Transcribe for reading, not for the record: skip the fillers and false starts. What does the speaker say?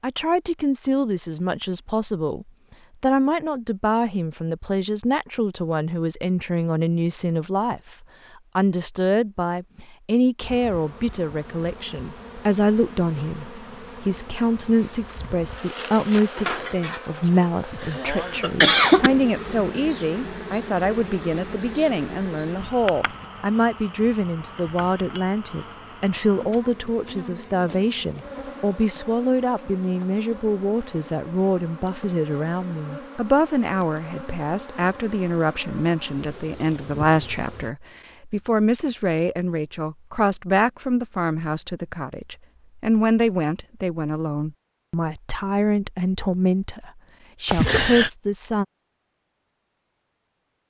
I tried to conceal this as much as possible, that I might not debar him from the pleasures natural to one who was entering on a new scene of life, undisturbed by any care or bitter recollection. As I looked on him, his countenance expressed the utmost extent of malice and treachery. Finding it so easy, I thought I would begin at the beginning and learn the whole. I might be driven into the wild Atlantic and feel all the tortures of starvation, or be swallowed up in the immeasurable waters that roared and buffeted around me. Above an hour had passed after the interruption mentioned at the end of the last chapter, before Mrs. Ray and Rachel crossed back from the farmhouse to the cottage, and when they went alone. My tyrant and tormentor shall curse the sun